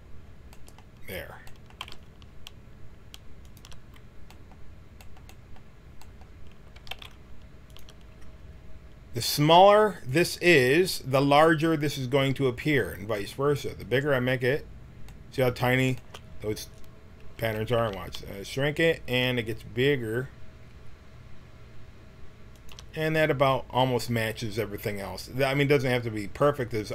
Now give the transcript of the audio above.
There. The smaller this is, the larger this is going to appear, and vice versa. The bigger I make it, see how tiny those patterns are? Watch. Shrink it, and it gets bigger. And that about almost matches everything else. I mean, it doesn't have to be perfect. There's